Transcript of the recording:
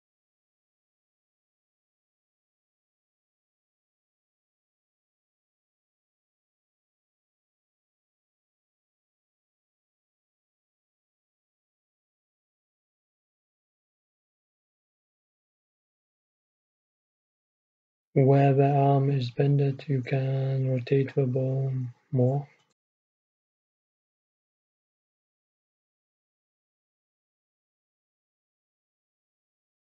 Where the arm is bended, you can rotate the bone more.